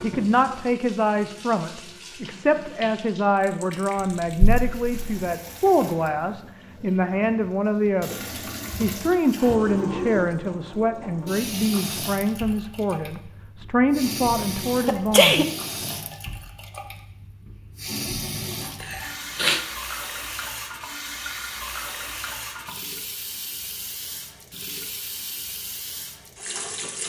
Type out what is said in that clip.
He could not take his eyes from it, except as his eyes were drawn magnetically to that full glass in the hand of one of the others. He strained forward in the chair until the sweat and great beads sprang from his forehead, strained and fought and tore at his bones.